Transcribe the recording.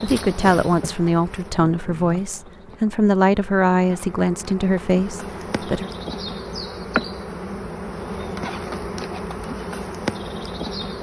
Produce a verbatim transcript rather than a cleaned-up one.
He could tell at once from the altered tone of her voice, and from the light of her eye as he glanced into her face, that her...